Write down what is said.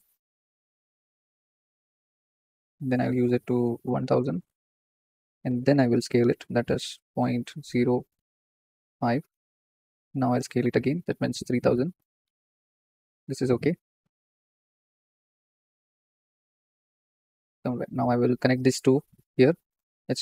Then I'll use it to 1000, and then I will scale it, that is 0.05. Now I'll scale it again, that means 3000. This is okay. Now I will connect this to here.